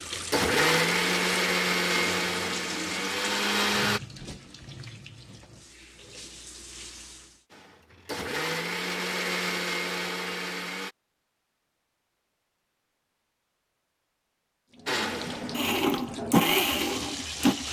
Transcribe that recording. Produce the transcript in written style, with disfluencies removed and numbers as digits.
(no speech)